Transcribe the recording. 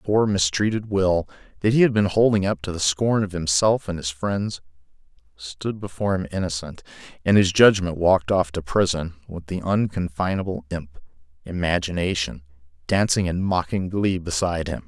poor mistreated Will, that he had been holding up to the scorn of himself and his friends, stood before him innocent, and his judgment walked off to prison with the unconfinable imp, imagination, dancing in mocking glee beside him.